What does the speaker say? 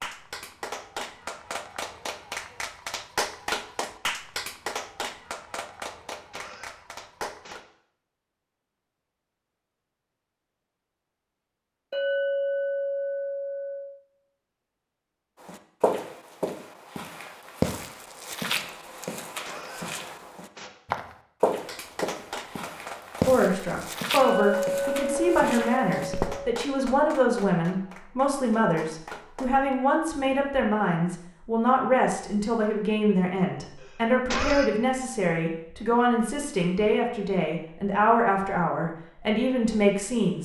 Horror-struck, Clover, who could see by her manners that she was one of those women, mostly mothers, who having once made up their minds, will not rest until they have gained their end, and are prepared, if necessary, to go on insisting day after day, and hour after hour, and even to make scenes,